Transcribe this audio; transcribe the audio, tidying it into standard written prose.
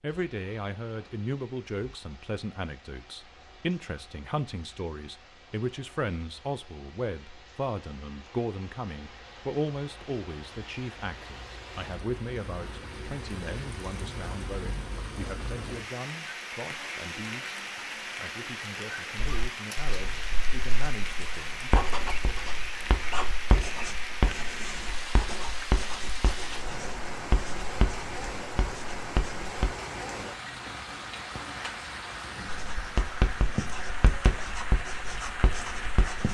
Every day I heard innumerable jokes and pleasant anecdotes, interesting hunting stories in which his friends Oswald, Webb, Varden and Gordon Cumming were almost always the chief actors. I have with me about 20 men who understand rowing. We have plenty of guns, cloth and beads, and if we can get a canoe from the Arabs, we can manage the thing.